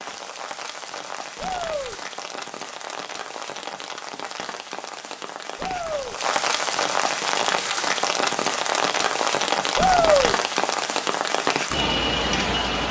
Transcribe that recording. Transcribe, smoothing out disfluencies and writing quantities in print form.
(no speech)